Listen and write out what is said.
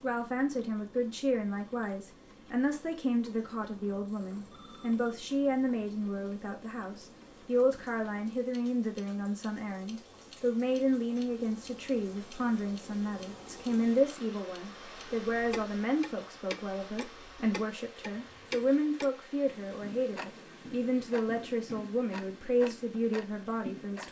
Ralph answered him with good cheer in like wise, and thus they came to the cot of the old woman, and both she and the maiden were without the house, the old carline hithering and thithering on some errand, the maiden leaning against a tree as if pondering some matter. Came in this evil one, that whereas all the men folk spoke well of her, and worshipped her, the women folk feared her or hated her, even to the lecherous old woman who had praised the beauty of her body for his